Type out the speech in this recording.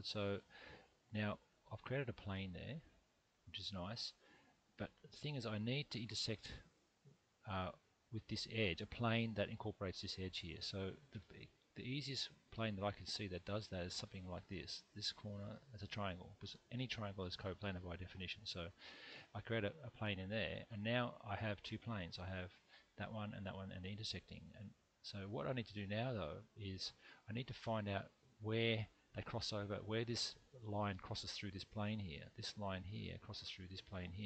So now I've created a plane there, which is nice, but the thing is I need to intersect with this edge, a plane that incorporates this edge here. So the easiest plane that I can see that does that is something like this. This corner as a triangle, because any triangle is coplanar by definition. So I create a plane in there, and now I have two planes. I have that one and they're intersecting. And so what I need to do now though is I need to find out where they cross over, where this line crosses through this plane here. This line here crosses through this plane here.